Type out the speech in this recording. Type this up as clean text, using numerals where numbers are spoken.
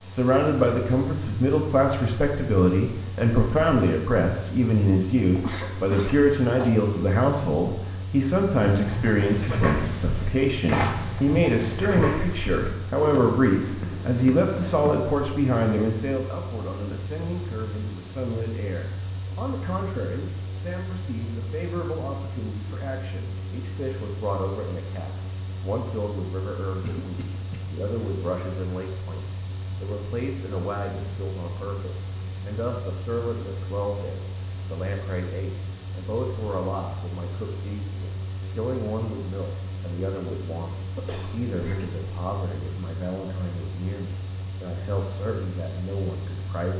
Surrounded by the comforts of middle-class respectability, and profoundly oppressed, even in his youth, by the Puritan ideals of the household, he sometimes experienced a sense of suffocation. He made a stirring picture, however brief, as he left the solid porch behind him and sailed upward on an ascending curve into the sunlit air. On the contrary, Sam perceived a favorable opportunity for action. Each fish was brought over in a cask, one filled with river herbs and weeds, the other with rushes and lake plants. They were placed in a wagon built on purpose, and thus the servant dwelt in, the lamprey ate, and both were aloft and might cook easily, killing one with milk and the other with wine. Either riches and poverty, as my Valentine was near me, and I felt certain that no one could prize